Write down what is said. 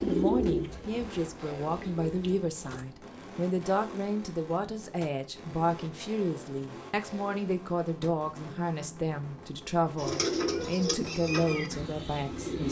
One morning, he and Frisk were walking by the riverside, when the dog ran to the water's edge, barking furiously. Next morning they caught their dogs and harnessed them to the travois, and took their loads on their backs and